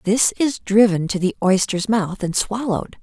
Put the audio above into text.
This is driven to the oyster's mouth and swallowed.